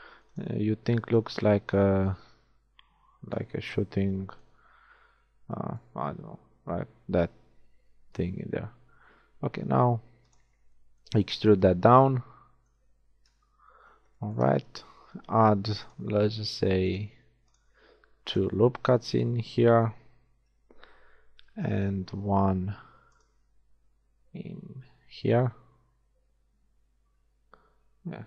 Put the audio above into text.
you think looks like a shooting, I don't know, right, that thing in there. Okay, now extrude that down. Alright, add, let's just say, 2 loop cuts in here and 1 in here. Yeah,